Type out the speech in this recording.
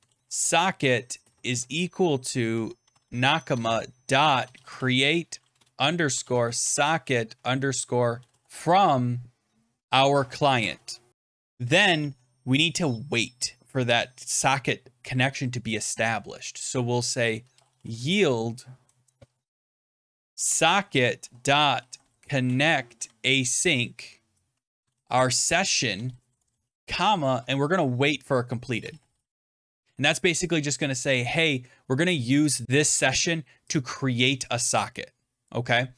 socket is equal to Nakama dot create underscore socket underscore from our client. Then we need to wait for that socket connection to be established. So we'll say yield socket dot connect async our session, comma, and we're going to wait for it completed. And that's basically just going to say, hey, we're going to use this session to create a socket. Okay.